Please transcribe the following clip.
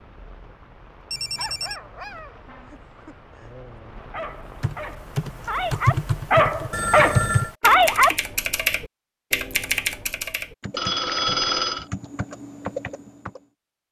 (no speech)